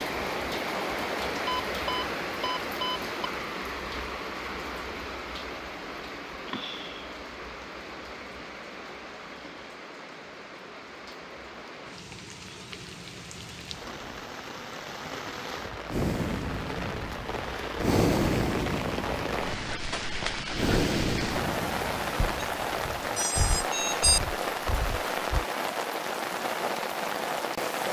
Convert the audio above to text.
(no speech)